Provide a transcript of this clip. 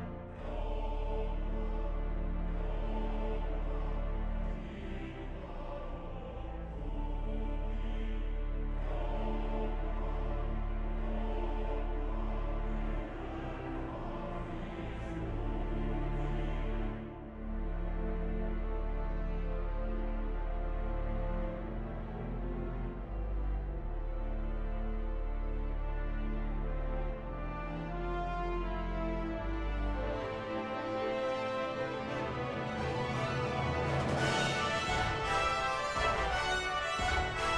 (no speech)